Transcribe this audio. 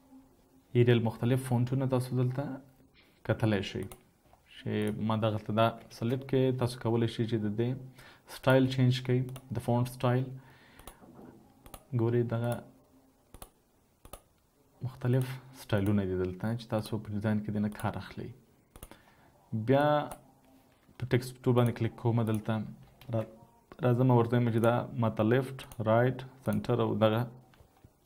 ایریل مختلف فونټونه تاسو دلته کتلی شئ چې ما دغلته دا سلیکټ کې تاسو کولی شئ چې د دې سټایل چینج کړئ د فونټ سټایل ګورئ دغه مختلف سټایلونه دي دلته چې تاسو په ډیزاین کې دنه کار اخلئ بیا په ټکسټ ټول باندې کلیک کوم دلته راځم ورته وایم چې دا ماته لیفټ رایټ سنټر او دغه